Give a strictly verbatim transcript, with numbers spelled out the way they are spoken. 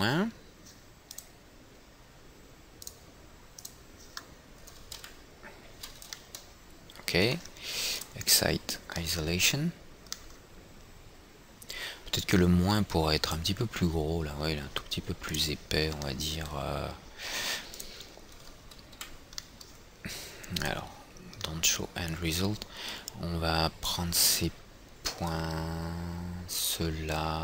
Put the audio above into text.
Ouais. Ok. Excite isolation. Peut-être que le moins pourrait être un petit peu plus gros là. Ouais, il est un tout petit peu plus épais, on va dire. Euh... Alors, don't show end result. On va prendre ces points, ceux-là.